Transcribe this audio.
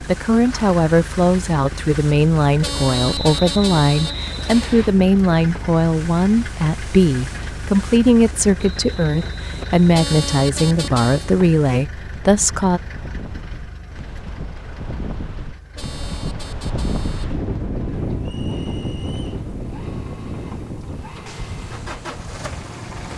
The current, however, flows out through the mainline coil over the line and through the mainline coil 1 at B, completing its circuit to earth and magnetizing the bar of the relay, thus caught.